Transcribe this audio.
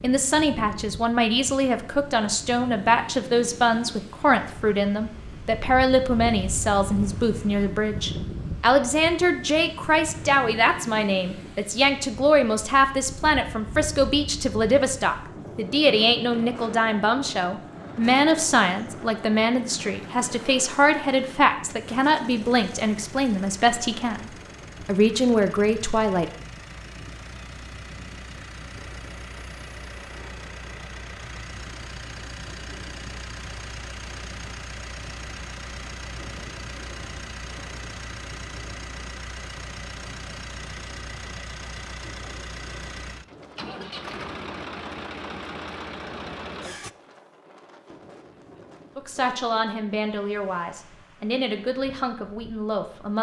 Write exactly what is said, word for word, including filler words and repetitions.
In the sunny patches, one might easily have cooked on a stone a batch of those buns with Corinth fruit in them that Paralipomenes sells in his booth near the bridge. Alexander J. Christ Dowie, that's my name. That's yanked to glory most half this planet from Frisco Beach to Vladivostok. The deity ain't no nickel-dime bum show. A man of science, like the man in the street, has to face hard-headed facts that cannot be blinked and explain them as best he can. A region where gray twilight Book satchel on him bandolier-wise, and in it a goodly hunk of wheaten loaf, among